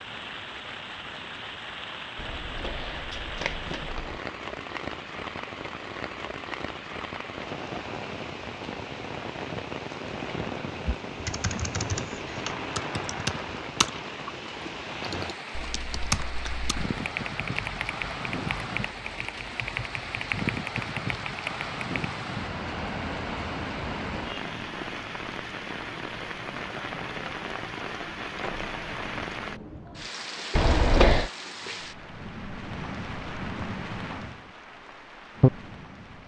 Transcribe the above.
(no speech)